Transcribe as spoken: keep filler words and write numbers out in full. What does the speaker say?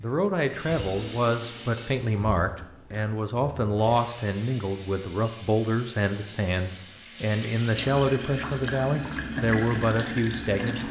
The road I traveled was but faintly marked, and was often lost and mingled with rough boulders and sands, and in the shallow depression of the valley there were but a few stagnant